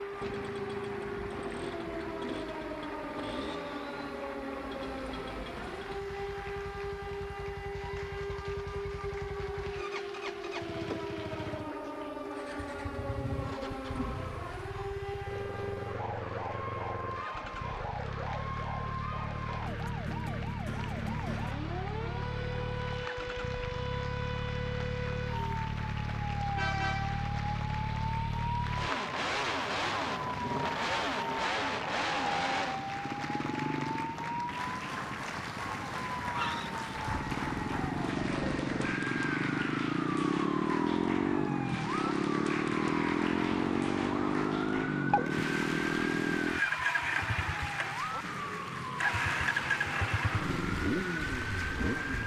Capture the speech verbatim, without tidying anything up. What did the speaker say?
(no speech)